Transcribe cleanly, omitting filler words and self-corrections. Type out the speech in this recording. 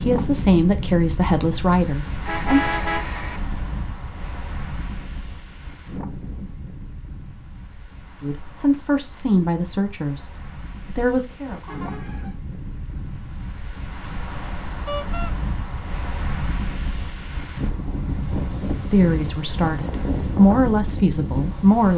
He is the same that carries the headless rider. Since first seen by the searchers, there was Carol. Theories were started, more or less feasible, more or